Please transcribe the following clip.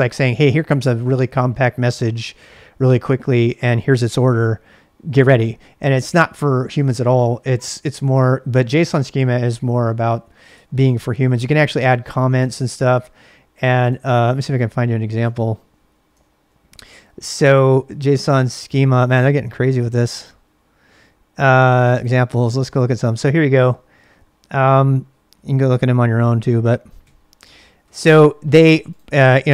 like saying, hey, here comes a really compact message really quickly, and here's its order, get ready. And it's not for humans at all. It's more, but JSON schema is more about being for humans. You can actually add comments and stuff. And let me see if I can find you an example. So JSON schema, man, they're getting crazy with this. Examples, let's go look at some. So here you go. You can go look at them on your own too, but so they,